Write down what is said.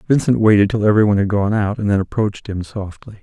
Vincent waited till everyone had gone out, and then approached him softly.